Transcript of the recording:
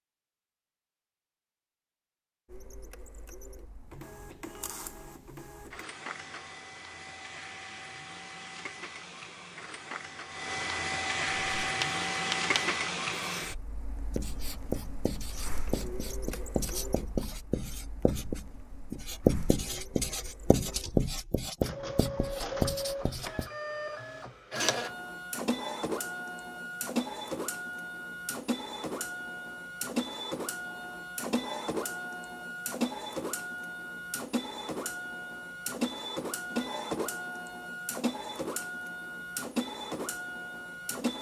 (no speech)